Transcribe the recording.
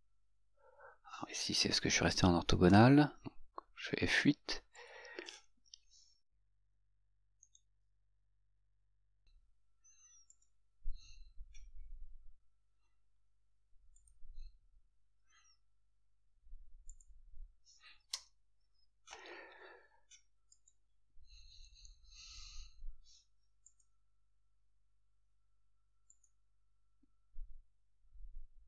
Alors ici c'est parce que je suis resté en orthogonale, donc je fais F8.